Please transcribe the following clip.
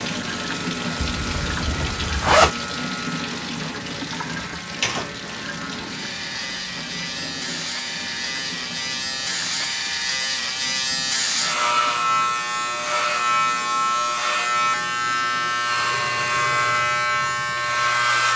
(no speech)